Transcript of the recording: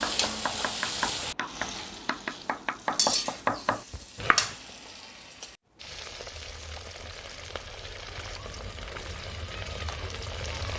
(no speech)